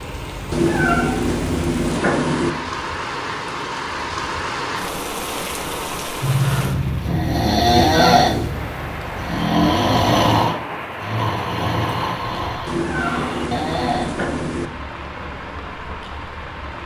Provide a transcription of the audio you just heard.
(no speech)